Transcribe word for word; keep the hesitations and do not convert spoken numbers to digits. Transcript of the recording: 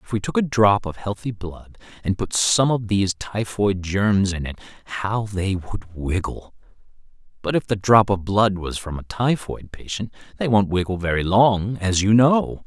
If we took a drop of healthy blood and put some of these typhoid germs in it, how they would wiggle. But if the drop of blood was from a typhoid patient, they won't wiggle very long, as you know.